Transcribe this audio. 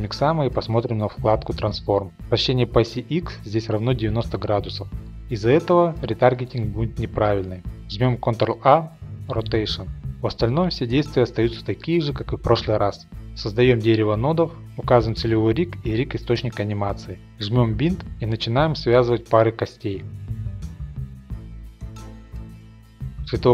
Mixamo и посмотрим на вкладку Transform. Вращение по оси X здесь равно 90 градусов. Из-за этого ретаргетинг будет неправильный. Жмем Ctrl-A, Rotation. В остальном все действия остаются такие же, как и в прошлый раз. Создаем дерево нодов, указываем целевой риг и риг источник анимации. Жмем Bind и начинаем связывать пары костей.